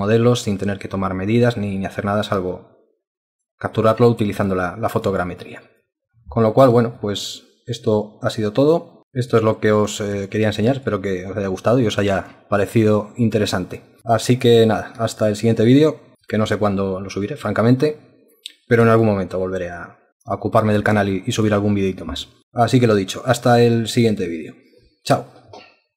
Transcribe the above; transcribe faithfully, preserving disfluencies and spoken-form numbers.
modelos sin tener que tomar medidas ni, ni hacer nada salvo capturarlo utilizando la, la fotogrametría. Con lo cual, bueno, pues esto ha sido todo. Esto es lo que os eh, quería enseñar, espero que os haya gustado y os haya parecido interesante. Así que nada, hasta el siguiente vídeo, que no sé cuándo lo subiré, francamente, pero en algún momento volveré a, a ocuparme del canal y, y subir algún videito más. Así que lo dicho, hasta el siguiente vídeo. Chao.